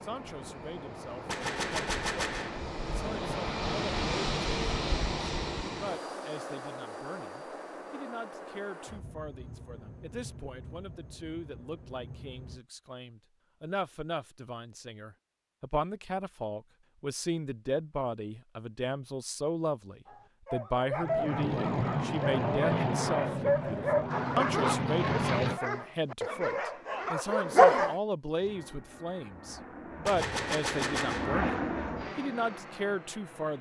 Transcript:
Sancho surveyed himself. But as they did not burn him, he did not care 2 farthings for them. At this point, one of the 2 that looked like kings exclaimed, "Enough, enough, divine singer." Upon the catafalque was seen the dead body of a damsel so lovely that by her beauty she made death itself look beautiful. Sancho surveyed himself from head to foot, and saw himself all ablaze with flames. But as they did not burn him, he did not care 2 farthings.